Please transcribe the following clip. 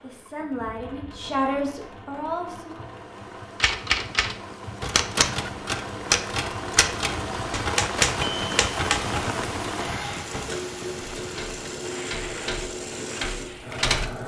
The sunlight shatters all.